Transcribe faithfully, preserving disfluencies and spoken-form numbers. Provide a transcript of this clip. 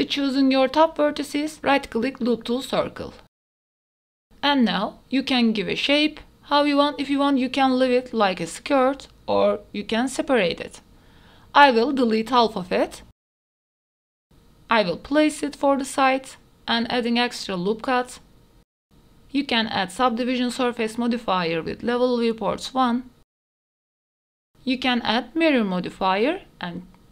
choosing your top vertices, right-click Loop Tool Circle. And now you can give a shape how you want. If you want, you can leave it like a skirt or you can separate it. I will delete half of it. I will place it for the side and adding extra loop cut. You can add subdivision surface modifier with level viewports one. You can add mirror modifier and